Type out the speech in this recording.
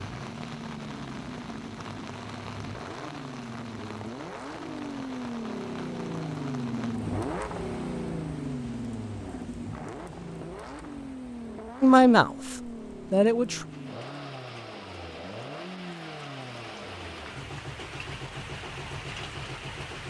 My mouth that it would